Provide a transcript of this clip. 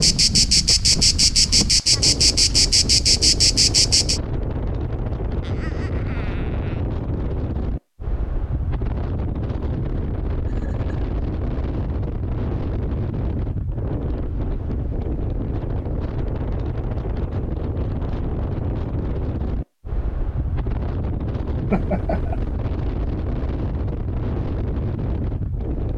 (no speech)